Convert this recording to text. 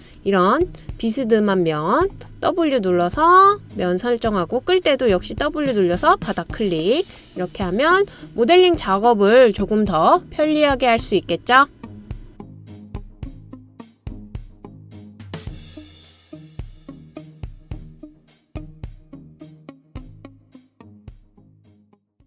이런 비스듬한 면 W 눌러서 면 설정하고 끌 때도 역시 W 눌려서 바닥 클릭. 이렇게 하면 모델링 작업을 조금 더 편리하게 할 수 있겠죠?